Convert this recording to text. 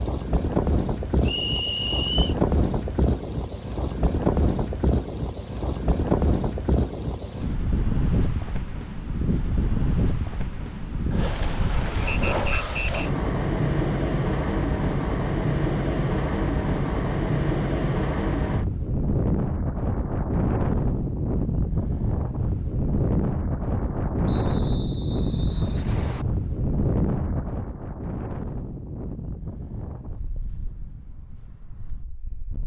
(no speech)